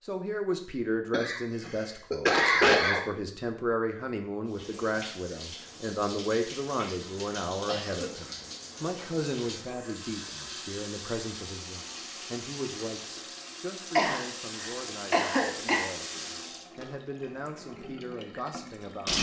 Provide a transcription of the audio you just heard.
So here was Peter dressed in his best clothes, as for his temporary honeymoon with the grass widow, and on the way to the rendezvous an hour ahead of time. My cousin was badly beaten here in the presence of his wife, and he was righteous, just returned from his organizing and had been denouncing Peter and gossiping about him